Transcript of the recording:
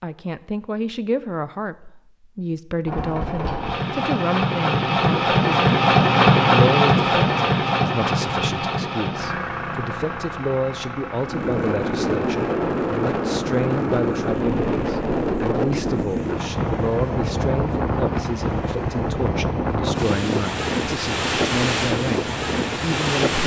"I can't think why he should give her a harp," mused Bertie Godolphin. "Such a rum thing Moral defective is not a sufficient excuse, for defective laws should be altered by the legislature, and not strained by the tribunals; and least of all should law be strained for the purposes of inflicting torture or destroying life. To solicit men of their rank, even when a